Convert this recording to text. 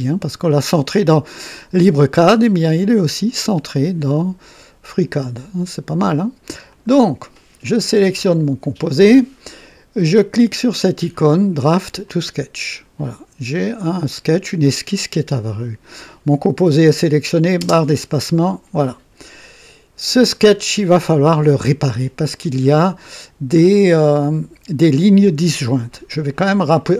Parce qu'on l'a centré dans LibreCAD, eh bien il est aussi centré dans FreeCAD. C'est pas mal, hein? Donc, je sélectionne mon composé, je clique sur cette icône Draft to Sketch. Voilà, j'ai un sketch, une esquisse qui est apparue. Mon composé est sélectionné, barre d'espacement, voilà. Ce sketch, il va falloir le réparer parce qu'il y a des lignes disjointes. Je vais quand même